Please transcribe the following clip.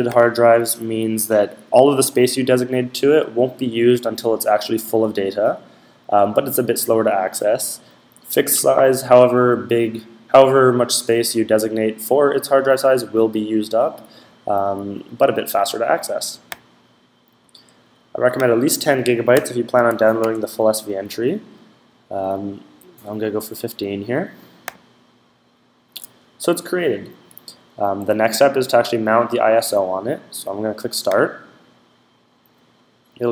hard drives means that all of the space you designated to it won't be used until it's actually full of data, but it's a bit slower to access. Fixed size, however much space you designate for its hard drive size will be used up, but a bit faster to access. I recommend at least 10 gigabytes if you plan on downloading the full SVN tree. I'm going to go for 15 here. So it's created. The next step is to actually mount the ISO on it. So I'm going to click Start.